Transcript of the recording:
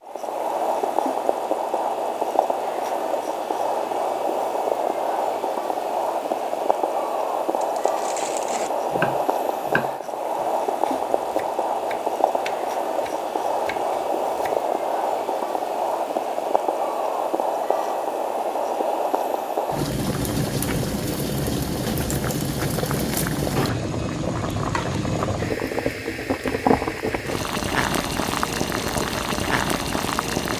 (no speech)